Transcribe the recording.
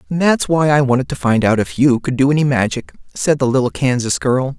"That's why I wanted to find out if you could do any magic," said the little Kansas girl.